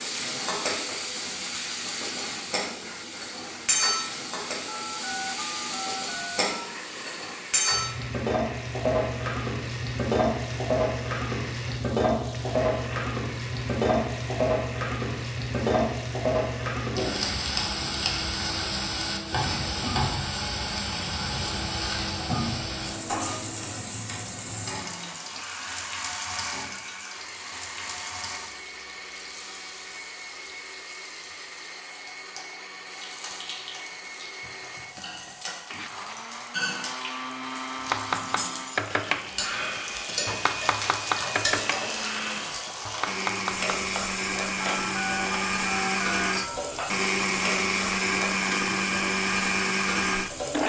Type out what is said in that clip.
(no speech)